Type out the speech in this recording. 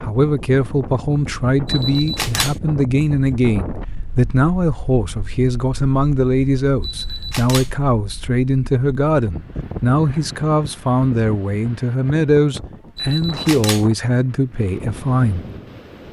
However careful Pahom tried to be, it happened again and again that now a horse of his got among the lady's oats, now a cow strayed into her garden, now his calves found their way into her meadows, and he always had to pay a fine.